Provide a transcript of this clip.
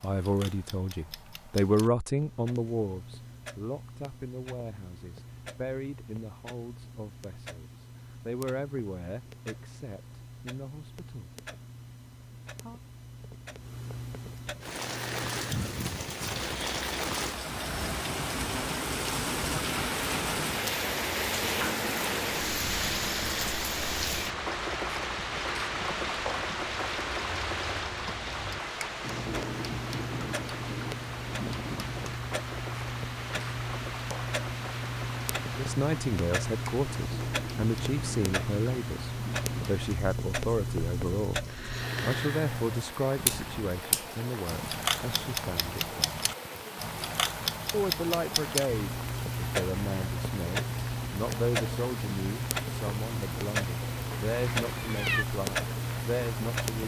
I've already told you. They were rotting on the wharves, locked up in the warehouses, buried in the holds of vessels. They were everywhere except in the hospital. Miss Nightingale's headquarters, and the chief scene of her labours, though she had authority over all. I shall therefore describe the situation and the work as she found it there. "Forward the light brigade!" was there a man dismayed, not though the soldier knew someone had blundered. Theirs not to make the flight, theirs not to